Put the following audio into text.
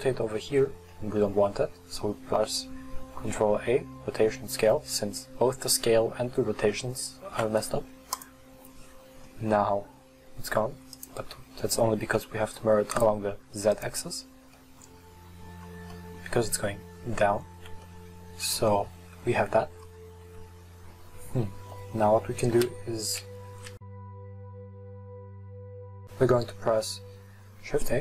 rotate over here, and we don't want that, so we press Ctrl A, rotation scale, since both the scale and the rotations are messed up. Now it's gone, but that's only because we have to mirror it along the Z-axis, because it's going down. So we have that. Now what we can do is we're going to press Shift A,